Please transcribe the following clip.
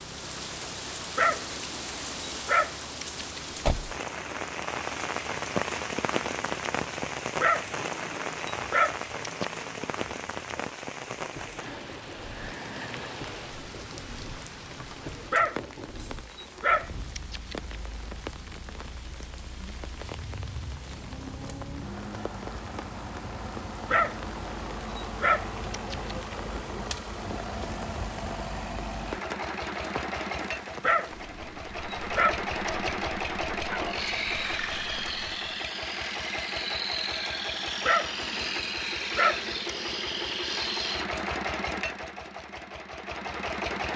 (no speech)